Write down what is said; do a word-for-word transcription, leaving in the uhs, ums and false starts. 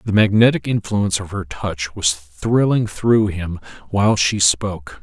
The magnetic influence of her touch was thrilling through him while she spoke.